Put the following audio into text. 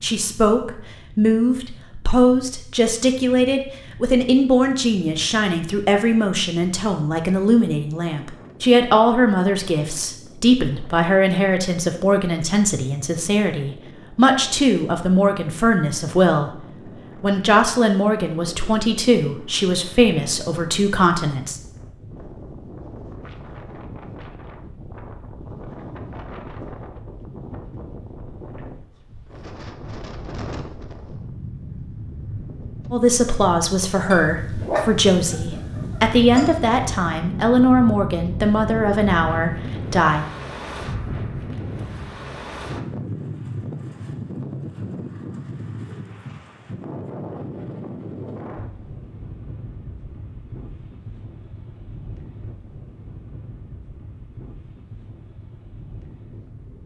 She spoke, moved, posed, gesticulated, with an inborn genius shining through every motion and tone like an illuminating lamp. She had all her mother's gifts, deepened by her inheritance of Morgan intensity and sincerity, much, too, of the Morgan firmness of will. When Jocelyn Morgan was 22, she was famous over 2 continents. All this applause was for her, for Josie. At the end of that time, Eleanor Morgan, the mother of an hour, died.